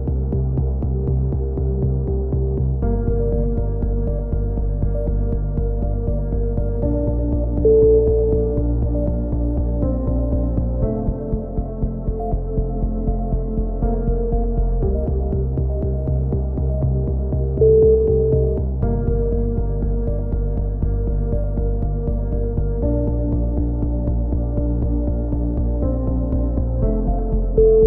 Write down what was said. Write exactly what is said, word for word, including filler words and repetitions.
(no speech)